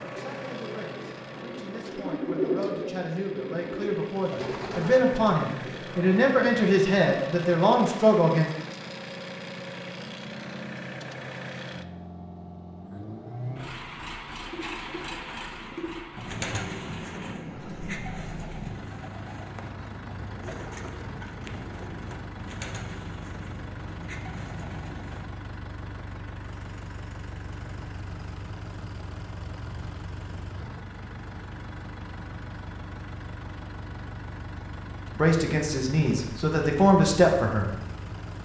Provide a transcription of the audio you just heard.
Reaching this point where the road to Chattanooga lay clear before them had been upon him. It had never entered his head that their long struggle against braced against his knees so that they formed a step for her.